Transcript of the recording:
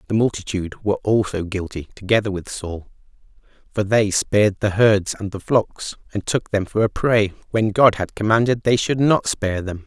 The multitude were also guilty together with Saul, for they spared the herds and the flocks, and took them for a prey, when God had commanded they should not spare them.